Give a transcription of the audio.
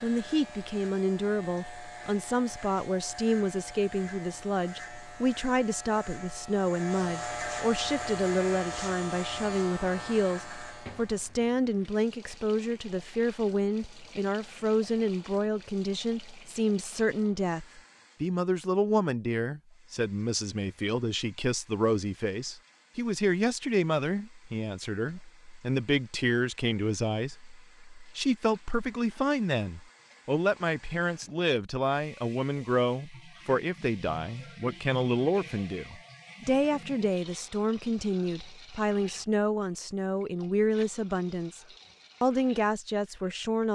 When the heat became unendurable, on some spot where steam was escaping through the sludge, we tried to stop it with snow and mud, or shifted a little at a time by shoving with our heels, for to stand in blank exposure to the fearful wind in our frozen and broiled condition seemed certain death. "Be Mother's little woman, dear," said Mrs. Mayfield as she kissed the rosy face. "He was here yesterday, Mother," he answered her, and the big tears came to his eyes. "She felt perfectly fine then." "Oh, let my parents live till I, a woman, grow, for if they die, what can a little orphan do?" Day after day the storm continued, piling snow on snow in weariless abundance. Welding gas jets were shorn